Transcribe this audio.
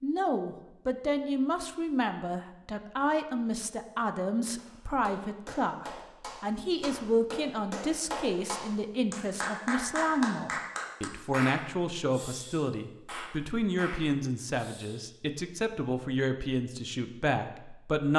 No, but then you must remember that I am Mr. Adams' private clerk, and he is working on this case in the interest of Miss Langmore. For an actual show of hostility between Europeans and savages, it's acceptable for Europeans to shoot back, but not